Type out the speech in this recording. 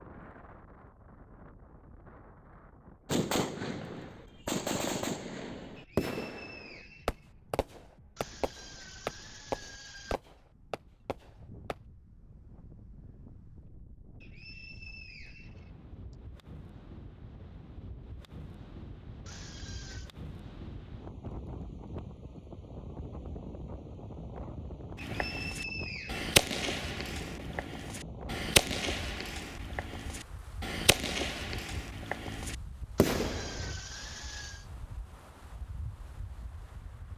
(no speech)